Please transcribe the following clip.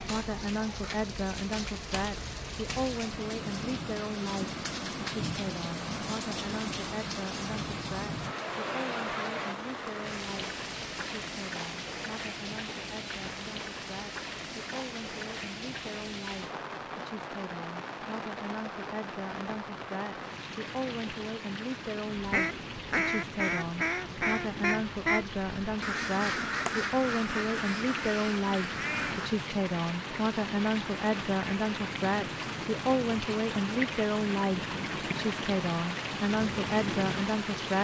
Mother and Uncle Edgar and Uncle Fred, they all went away and lived their own lives. She stayed on. Mother and Uncle Edgar and Uncle Fred, they all went away and lived their own lives. She stayed on. Mother and Uncle Edgar and Uncle Fred, they all went away and lived their own lives. She stayed on. Mother and Uncle Edgar and Uncle Fred, they all went away and lived their own lives. She stayed on. Mother and Uncle Edgar and Uncle Fred, they all went away and lived their own lives. She stayed on. Mother and Uncle Edgar and Uncle Fred, they all went away and lived their own lives. She stayed on. And Uncle Edgar and Uncle Fred